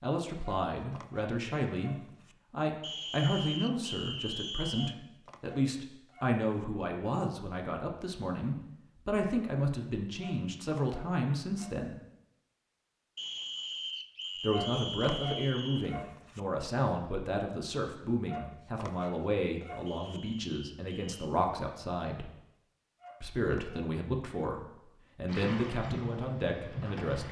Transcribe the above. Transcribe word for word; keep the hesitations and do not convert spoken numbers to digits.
Alice replied, rather shyly, I, I hardly know, sir, just at present. At least, I know who I was when I got up this morning, but I think I must have been changed several times since then. There was not a breath of air moving, nor a sound but that of the surf booming half a mile away along the beaches and against the rocks outside. Spirit than we had looked for, and then the captain went on deck and addressed